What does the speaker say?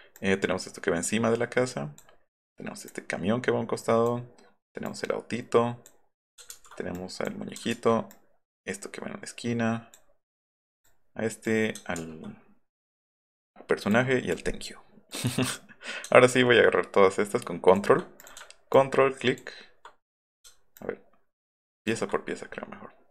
Tenemos esto que va encima de la casa. Tenemos este camión que va a un costado. Tenemos el autito. Tenemos al muñequito. Esto que va en una esquina. Al personaje y al thank you. Ahora sí voy a agarrar todas estas con control. Control, clic. A ver. Pieza por pieza creo mejor.